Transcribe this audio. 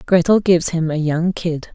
Gretel gives him a young kid.